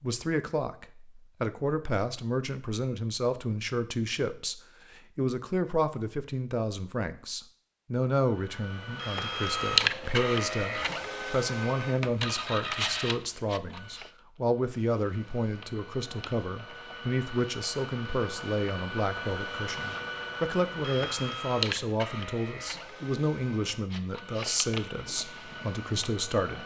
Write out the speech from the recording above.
It was 3 o'clock. At 1:15, a merchant presented himself to insure 2 ships. It was a clear profit of 15,000 francs. No, returned Monte Cristo, pale as death, pressing one hand on his heart to still its throbbings, while with the other he pointed to a crystal cover, beneath which a silken purse lay on a black velvet cushion. Recollect what our excellent father so often told us. It was no Englishman that thus saved us. Monte Cristo started.